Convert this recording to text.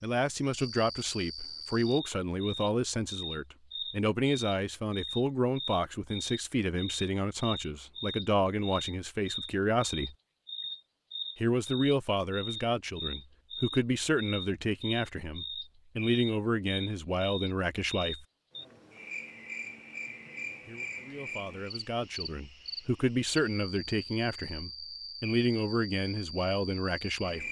At last he must have dropped asleep, for he woke suddenly with all his senses alert, and opening his eyes found a full-grown fox within 6 feet of him sitting on its haunches, like a dog, and watching his face with curiosity. Here was the real father of his godchildren, who could be certain of their taking after him, and leading over again his wild and rakish life. Here was the real father of his godchildren, who could be certain of their taking after him, and leading over again his wild and rakish life.